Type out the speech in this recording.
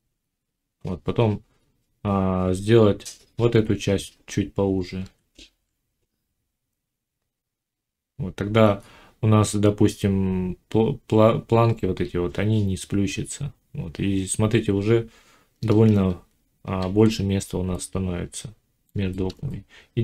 Вот, потом сделать вот эту часть чуть поуже. Вот тогда у нас, допустим, планки вот эти вот, они не сплющатся. Вот, и смотрите, уже довольно больше места у нас становится между окнами.